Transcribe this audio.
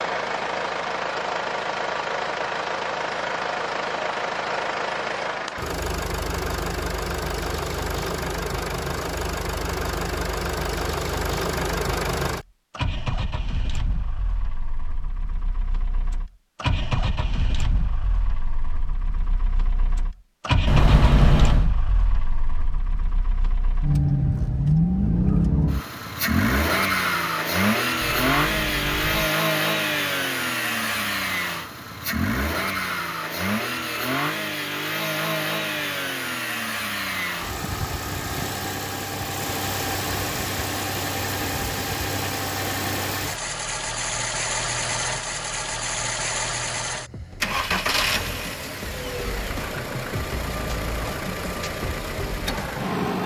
(no speech)